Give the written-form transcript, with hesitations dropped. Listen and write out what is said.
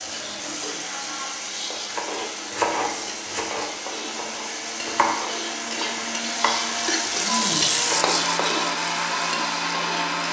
(no speech)